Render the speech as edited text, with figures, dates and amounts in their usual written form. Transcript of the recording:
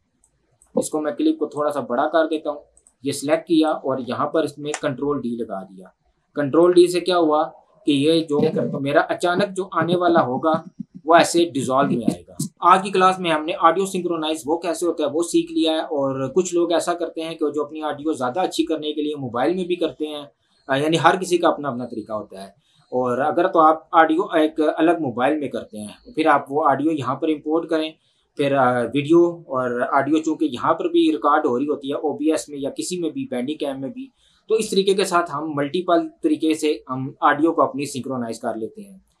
इसको मैं क्लिप को थोड़ा सा बड़ा कर देता हूँ। ये सिलेक्ट किया और यहाँ पर इसमें कंट्रोल डी लगा दिया। कंट्रोल डी से क्या हुआ कि ये जो मेरा अचानक जो आने वाला होगा वो ऐसे डिसॉल्व में आएगा। आज की क्लास में हमने ऑडियो सिंक्रोनाइज वो कैसे होता है वो सीख लिया है। और कुछ लोग ऐसा करते हैं कि जो अपनी ऑडियो ज़्यादा अच्छी करने के लिए मोबाइल में भी करते हैं, यानी हर किसी का अपना अपना तरीका होता है। और अगर तो आप ऑडियो एक अलग मोबाइल में करते हैं फिर आप वो ऑडियो यहाँ पर इंपोर्ट करें, फिर वीडियो और ऑडियो चूँकि यहाँ पर भी रिकॉर्ड हो रही होती है OBS में या किसी में भी, बैंडिकैम में भी, तो इस तरीके के साथ हम मल्टीपल तरीके से हम ऑडियो को अपनी सिंक्रोनाइज कर लेते हैं।